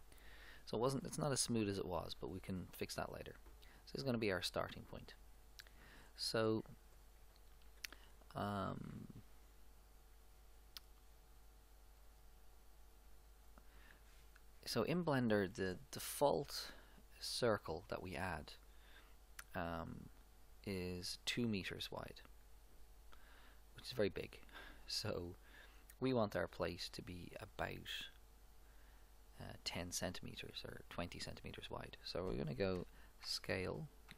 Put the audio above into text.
So it's not as smooth as it was, but we can fix that later. So this is going to be our starting point. So in Blender, the default circle that we add is 2 meters wide, which is very big. So we want our plate to be about 10 centimeters or 20 centimeters wide. So we're going to go scale